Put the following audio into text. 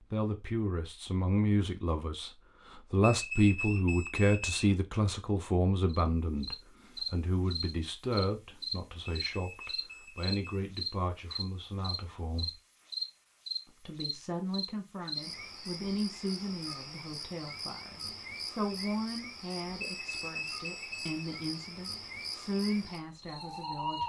They are the purists among music lovers, the last people who would care to see the classical forms abandoned, and who would be disturbed, not to say shocked, by any great departure from the sonata form. To be suddenly confronted with any souvenir of the hotel fire. So one had expressed it, and the incident soon passed out of the village